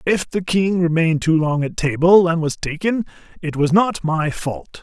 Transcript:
If the king remained too long at table and was taken, it was not my fault.